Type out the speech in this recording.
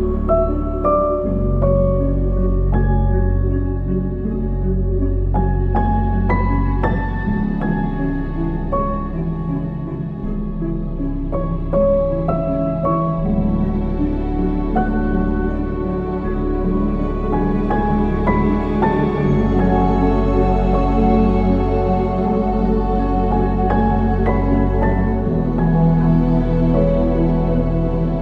(no speech)